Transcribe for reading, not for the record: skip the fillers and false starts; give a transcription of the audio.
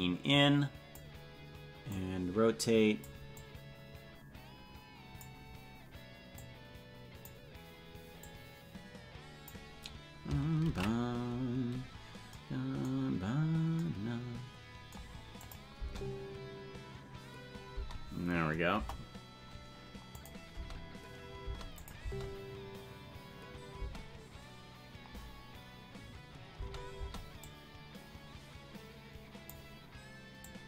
in and rotate. There we go.